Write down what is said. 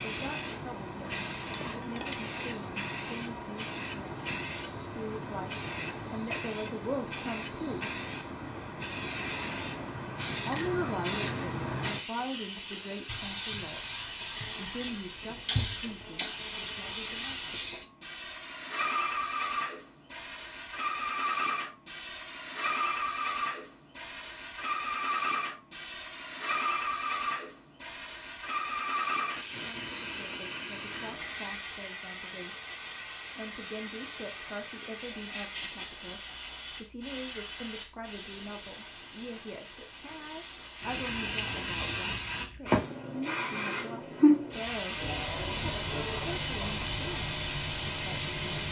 Without trouble then, I would never be saying the things you say. He replied, and that's where the world comes to. On the revised version, he filed into the great central log, within the justice precincts inside the democracy. Onto the surface, like a soft, fast horizontal race. Once again, these cars should ever be part of the capital. The scenery was indescribably novel. Yes, yes, can I don't need that about that trick. You have watched Pharaoh. That's so careful and discreet, replied the king.